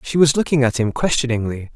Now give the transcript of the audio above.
She was looking at him questioningly.